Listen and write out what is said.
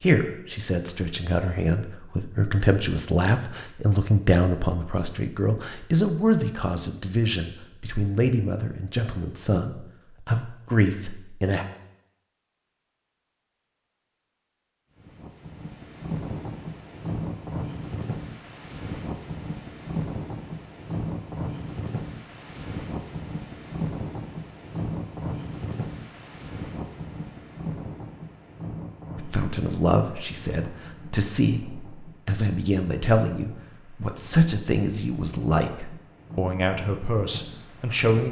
"Here," she said, stretching out her hand with her contemptuous laugh, and looking down upon the prostrate girl, "is a worthy cause of division between lady mother and gentleman's son, of grief in a fountain of love," she said, "to see, as I began by telling you, what such a thing as you was like," pouring out her purse, and showing